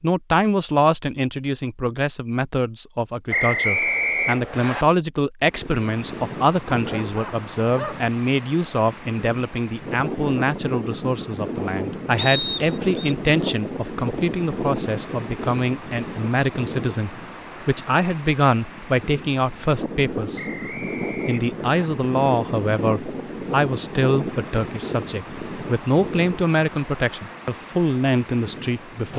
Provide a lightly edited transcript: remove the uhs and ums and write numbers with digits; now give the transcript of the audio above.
No time was lost in introducing progressive methods of agriculture, and the climatological experiments of other countries were observed and made use of in developing the ample natural resources of the land. I had every intention of completing the process of becoming an American citizen, which I had begun by taking out first papers. In the eyes of the law, however, I was still a Turkish subject, with no claim to American protection. Full length in the street before